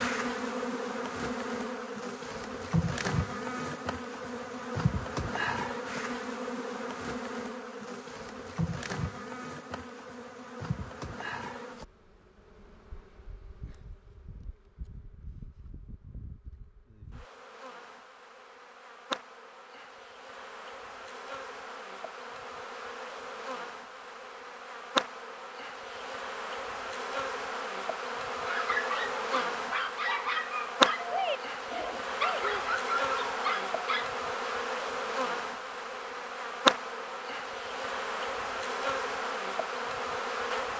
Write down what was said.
(no speech)